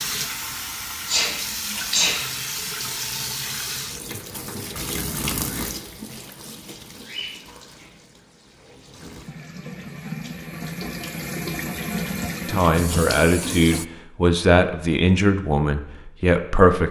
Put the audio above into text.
Time her attitude was that of the injured woman, yet perfect.